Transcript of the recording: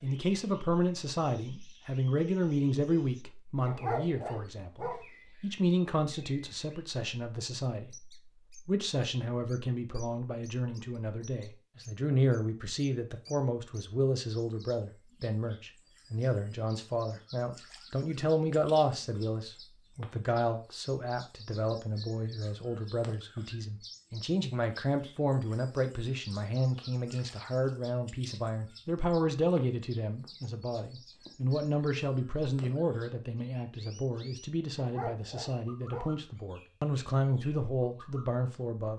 In the case of a permanent society, having regular meetings every week, month, or year, for example, each meeting constitutes a separate session of the society. Which session, however, can be prolonged by adjourning to another day. As they drew nearer, we perceived that the foremost was Willis's older brother, Ben Murch, and the other, John's father. "Now, don't you tell him we got lost," said Willis, with the guile so apt to develop in a boy who has older brothers who tease him. In changing my cramped form to an upright position, my hand came against a hard, round piece of iron. "Their power is delegated to them as a body, and what number shall be present in order that they may act as a board is to be decided by the society that appoints the board." John was climbing through the hole to the barn floor above.